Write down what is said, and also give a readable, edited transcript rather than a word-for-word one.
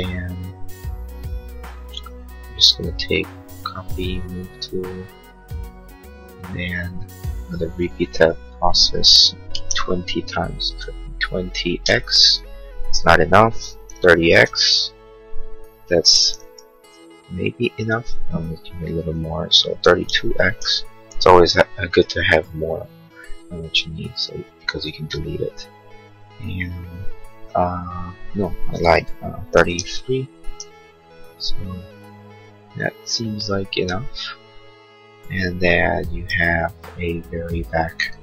and I'm just going to take copy move tool and then I'm going to repeat that process 20 times. 20x, it's not enough. 30x, that's maybe enough. I'm making a little more, so 32x. It's always good to have more than what you need, so because you can delete it. And no, I like 33. So that seems like enough. And then you have a very back